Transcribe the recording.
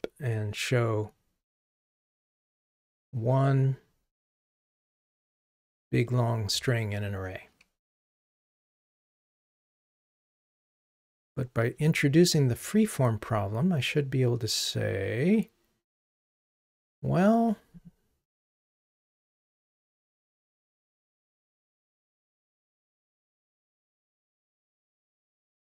and show one big long string in an array. But by introducing the freeform problem, I should be able to say, well,